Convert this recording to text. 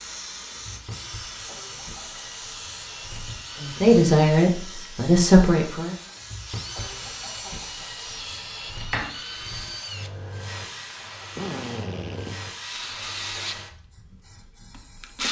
If they desire it, let us separate for it.